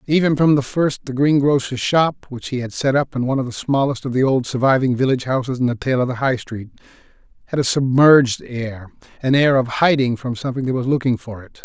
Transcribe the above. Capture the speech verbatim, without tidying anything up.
Even from the first, the greengrocer's shop, which he had set up in one of the smallest of the old surviving village houses in the tail of the high street, had a submerged air, an air of hiding from something that was looking for it.